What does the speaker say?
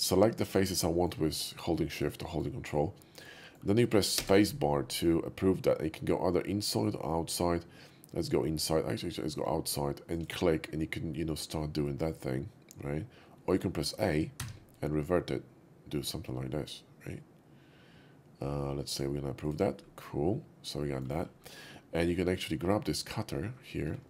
select the faces I want with holding shift or holding control. Then you press spacebar to approve that. You can go either inside or outside. Let's go inside. Actually, let's go outside and click, and you can, you know, start doing that thing, right? Or you can press A and revert it. Do something like this, right? Let's say we're gonna approve that. Cool. So we got that, and you can actually grab this cutter here